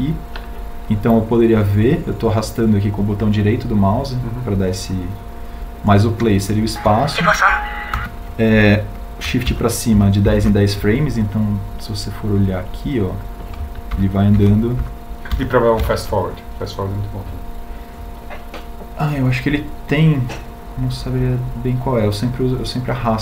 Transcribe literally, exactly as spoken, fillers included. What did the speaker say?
aqui. Então eu poderia ver, eu estou arrastando aqui com o botão direito do mouse, uhum. para dar esse... Mas o play seria o espaço. É, shift para cima de dez em dez frames, então se você for olhar aqui, ó, ele vai andando. E para um fast forward? Fast forward é muito bom. Ah, eu acho que ele tem... Não saberia bem qual é, eu sempre, uso, eu sempre arrasto.